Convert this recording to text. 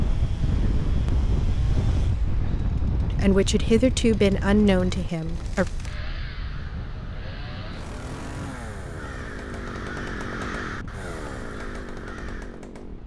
and which had hitherto been unknown to him,